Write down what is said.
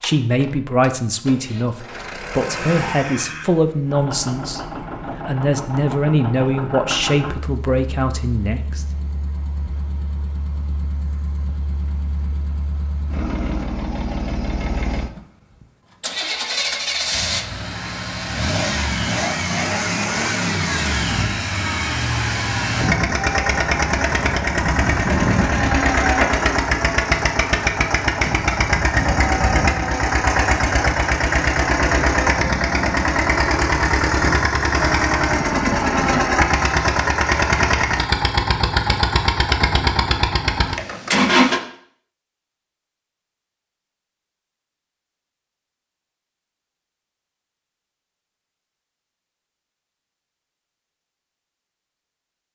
She may be bright and sweet enough, but her head is full of nonsense, and there's never any knowing what shape it'll break out in next.